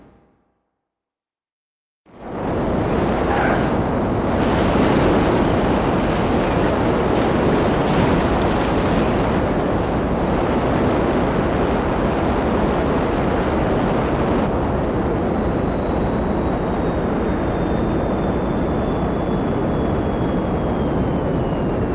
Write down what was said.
(no speech)